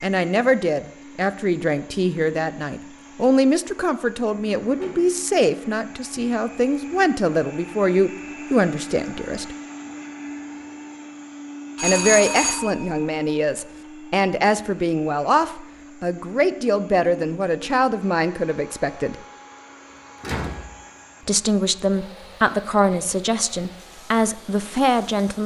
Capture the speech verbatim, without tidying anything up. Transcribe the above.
And I never did, after he drank tea here that night. Only Mister Comfort told me it wouldn't be safe not to see how things went a little before you... You understand, dearest. And a very excellent young man he is. And as for being well off, a great deal better than what a child of mine could have expected. Distinguished them, at the coroner's suggestion, as the fair gentleman